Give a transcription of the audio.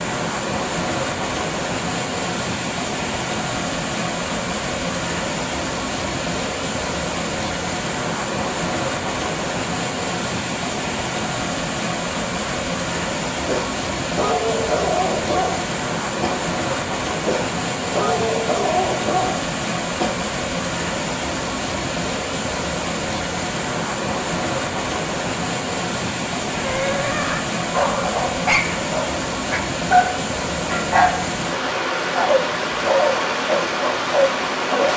(no speech)